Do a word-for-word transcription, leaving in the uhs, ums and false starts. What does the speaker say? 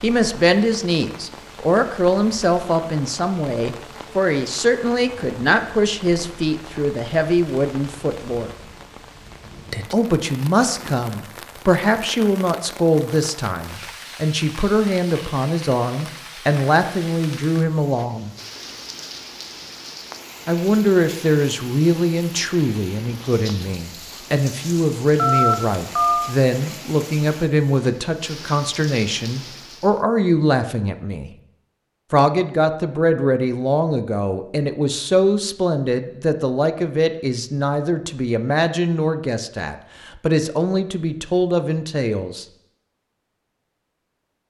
He must bend his knees or curl himself up in some way, for he certainly could not push his feet through the heavy wooden footboard. Oh, but you must come. Perhaps she will not scold this time. And she put her hand upon his arm and laughingly drew him along. I wonder if there is really and truly any good in me, and if you have read me aright. Then, looking up at him with a touch of consternation, or are you laughing at me? Frog had got the bread ready long ago, and it was so splendid that the like of it is neither to be imagined nor guessed at, but is only to be told of in tales.